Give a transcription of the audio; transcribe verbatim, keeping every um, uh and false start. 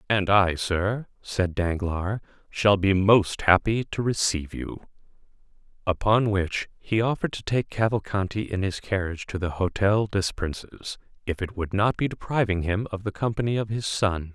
"And I, sir," said Danglars, "shall be most happy to receive you." Upon which he offered to take Cavalcanti in his carriage to the Hôtel des Princes, if it would not be depriving him of the company of his son.